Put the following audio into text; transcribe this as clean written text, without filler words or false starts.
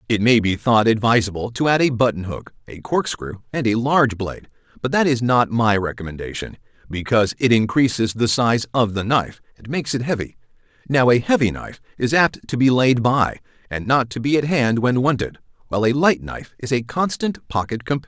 It may be thought advisable to add a button hook, a corkscrew, and a large blade, but that is not my recommendation because it increases the size of the knife and makes it heavy. Now, a heavy knife is apt to be laid by and not to be at hand when wanted, while a light knife is a constant pocket companion.